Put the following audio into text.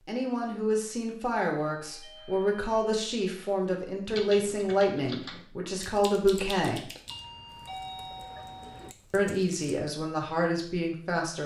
Anyone who has seen fireworks will recall the sheaf formed of interlacing lightning, which is called a bouquet. Easy as when the heart is beating faster